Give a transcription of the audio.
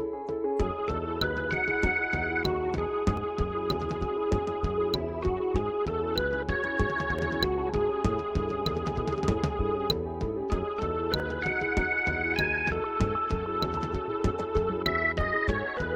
(no speech)